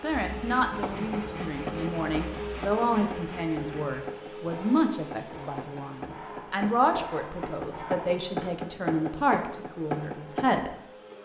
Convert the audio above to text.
Clarence, not being used to drink in the morning, though all his companions were, was much affected by the wine, and Rochfort proposed that they should take a turn in the park to cool his head.